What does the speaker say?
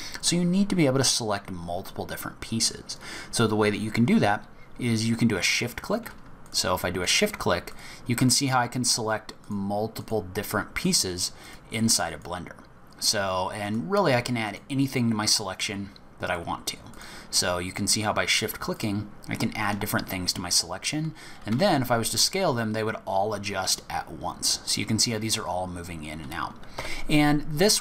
So you need to be able to select multiple different pieces. So the way that you can do that is you can do a shift click. So if I do a shift click, you can see how I can select multiple different pieces inside of Blender. So, and really I can add anything to my selection that I want to. So you can see how by shift clicking I can add different things to my selection, and then if I was to scale them they would all adjust at once. So you can see how these are all moving in and out. And this